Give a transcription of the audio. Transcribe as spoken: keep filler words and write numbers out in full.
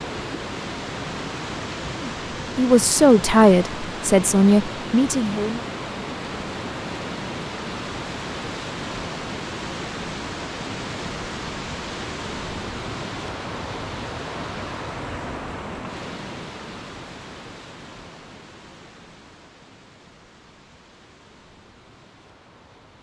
He was so tired, said Sonia, meeting him.